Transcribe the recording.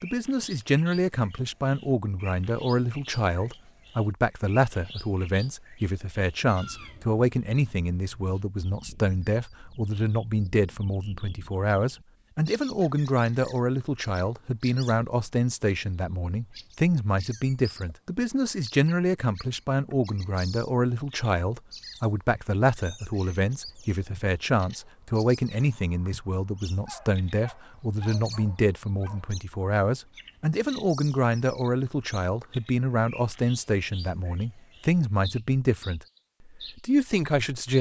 The business is generally accomplished by an organ grinder or a little child. I would back the latter, at all events, give it a fair chance to awaken anything in this world that was not stone-deaf, or that had not been dead for more than 24 hours. And if an organ grinder or a little child had been around Ostend Station that morning, things might have been different. The business is generally accomplished by an organ grinder or a little child. I would back the latter, at all events, give it a fair chance to awaken anything in this world that was not stone-deaf, or that had not been dead for more than 24 hours. And if an organ grinder or a little child had been around Ostend Station that morning, things might have been different. Do you think I should suggest